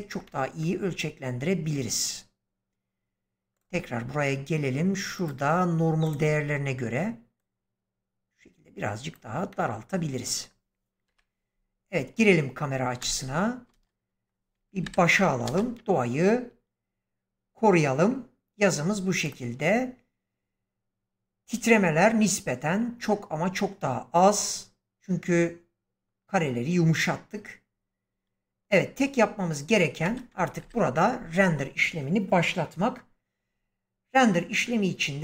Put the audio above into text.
çok daha iyi ölçeklendirebiliriz. Tekrar buraya gelelim. Şurada normal değerlerine göre şu şekilde birazcık daha daraltabiliriz. Evet, girelim kamera açısına. Bir başa alalım. Doğayı koruyalım. Yazımız bu şekilde. Titremeler nispeten çok ama çok daha az. Çünkü kareleri yumuşattık. Evet, tek yapmamız gereken artık burada render işlemini başlatmak. Render işlemi için